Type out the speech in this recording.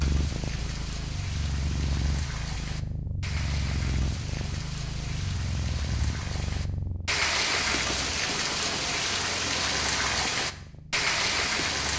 (no speech)